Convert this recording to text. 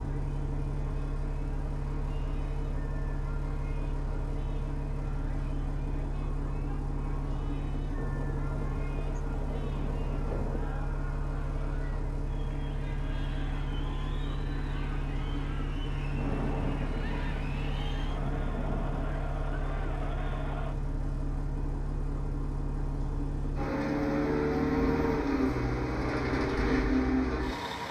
(no speech)